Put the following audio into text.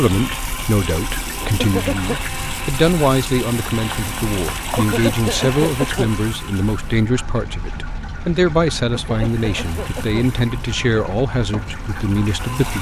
Parliament, no doubt, continued he, had done wisely on the commencement of the war, engaging several of its members in the most dangerous parts of it, and thereby satisfying the nation that they intended to share all hazards with the meanest of the people.